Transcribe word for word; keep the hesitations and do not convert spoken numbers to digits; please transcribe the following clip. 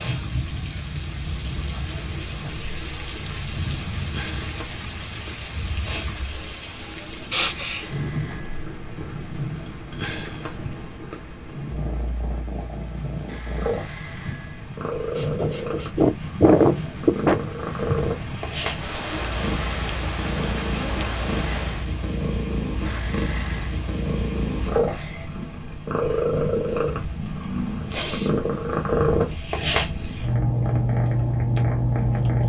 (no speech)